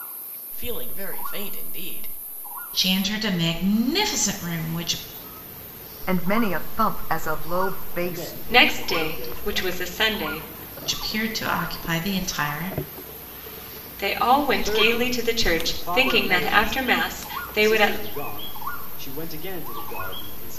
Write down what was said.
Feeling very faint indeed. She entered a magnificent room and many a thump as of low bass. Next day, which was a Sunday, which appeared to occupy the entire, they all went gaily to the church, thinking that after Mass they would She went again to the garden.